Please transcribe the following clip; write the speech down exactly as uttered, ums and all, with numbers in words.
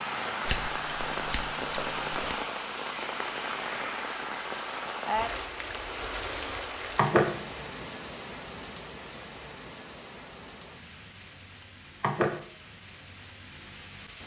(no speech)